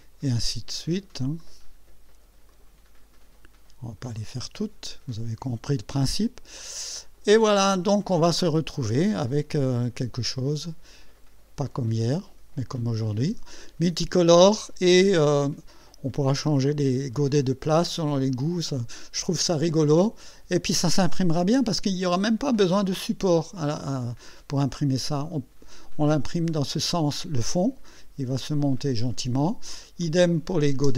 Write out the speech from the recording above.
Et ainsi de suite. On ne va pas les faire toutes, vous avez compris le principe. Et voilà, donc on va se retrouver avec quelque chose, pas comme hier, mais comme aujourd'hui, multicolore, et on pourra changer les godets de place selon les goûts, ça, je trouve ça rigolo. Et puis ça s'imprimera bien parce qu'il n'y aura même pas besoin de support pour imprimer ça. On l'imprime dans ce sens, le fond, il va se monter gentiment. Idem pour les godets.